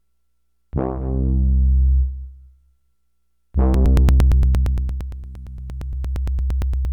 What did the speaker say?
(no speech)